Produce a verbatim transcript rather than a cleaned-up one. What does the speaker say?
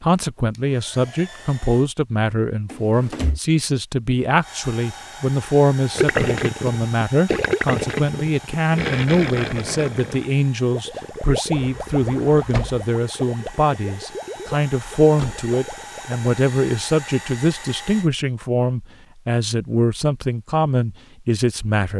Consequently, a subject composed of matter and form ceases to be actually when the form is separated from the matter. Consequently, it can in no way be said that the angels perceive through the organs of their assumed bodies, kind of form to it, and whatever is subject to this distinguishing form, as it were something common, is its matter.